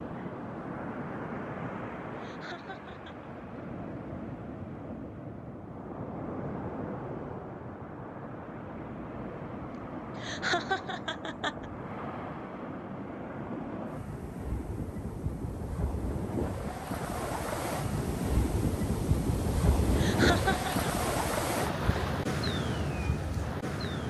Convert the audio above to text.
(no speech)